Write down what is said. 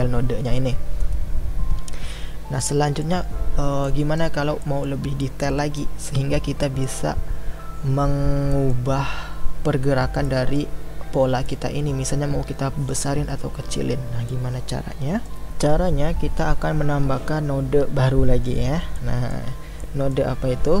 nodenya ini. Nah selanjutnya gimana kalau mau lebih detail lagi sehingga kita bisa mengubah pergerakan dari pola kita ini, misalnya mau kita besarin atau kecilin. Nah gimana caranya? Caranya kita akan menambahkan node baru lagi ya. Nah node apa itu?